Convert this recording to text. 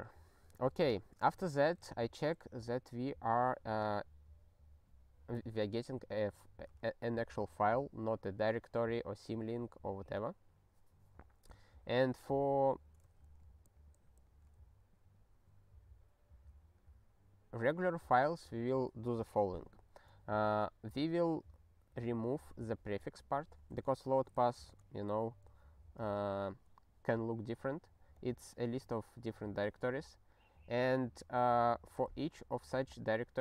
Okay, after that I check that we are getting an actual file, not a directory or symlink or whatever. And for regular files we will do the following. We will remove the prefix part, because load path, you know, can look different. It's a list of different directories, and for each of such directories